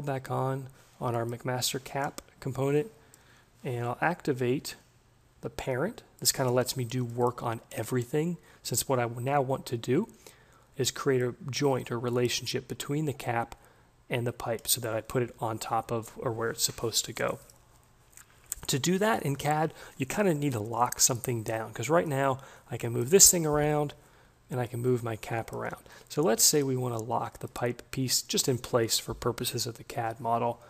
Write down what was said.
back on our McMaster cap component, and I'll activate the parent. This kind of lets me do work on everything, since what I now want to do is create a joint or relationship between the cap and the pipe so that I put it on top of or where it's supposed to go. To do that in CAD, you kind of need to lock something down, because right now I can move this thing around and I can move my cap around. So let's say we want to lock the pipe piece just in place for purposes of the CAD model.